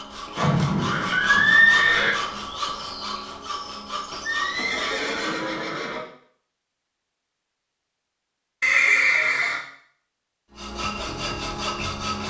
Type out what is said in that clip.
(no speech)